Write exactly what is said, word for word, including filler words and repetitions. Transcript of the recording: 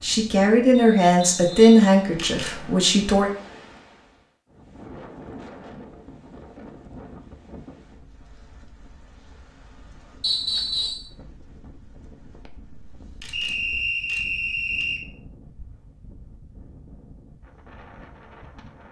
She carried in her hands a tin handkerchief, which she tore.